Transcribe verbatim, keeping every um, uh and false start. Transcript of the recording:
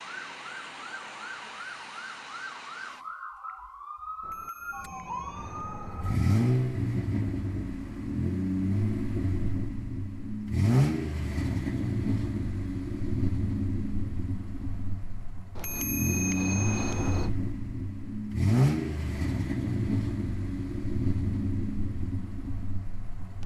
(no speech)